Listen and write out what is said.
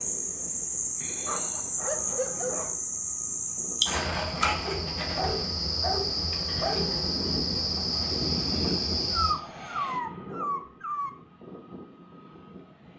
(no speech)